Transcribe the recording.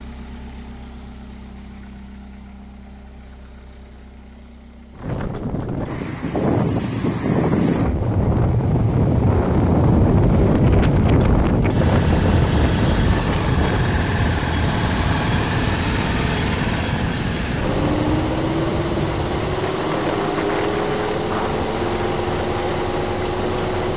(no speech)